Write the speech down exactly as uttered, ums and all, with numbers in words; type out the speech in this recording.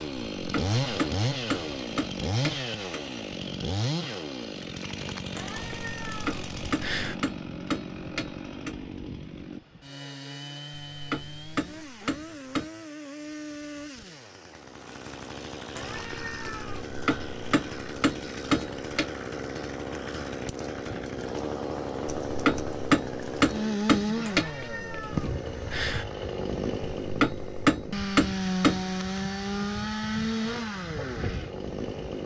(no speech)